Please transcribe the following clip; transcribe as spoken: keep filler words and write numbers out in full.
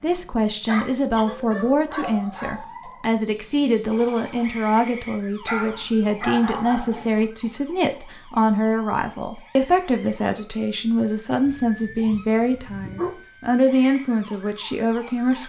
This question Isabel forbore to answer, as it exceeded the little interrogatory to which she had deemed it necessary to submit on her arrival. The effect of this agitation was a sudden sense of being very tired, under the influence of which she overcame her